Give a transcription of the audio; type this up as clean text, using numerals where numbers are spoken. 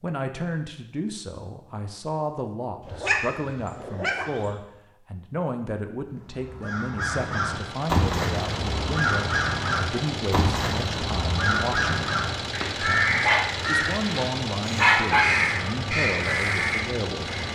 When I turned to do so, I saw the lot struggling up from the floor, and knowing that it wouldn't take them many seconds to find their way out of the window, I didn't waste much time in watching them. It was one long line of buildings running parallel with the railroad.